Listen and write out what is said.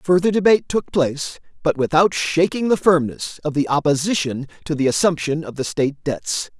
Further debate took place, but without shaking the firmness of the opposition to the assumption of the state debts.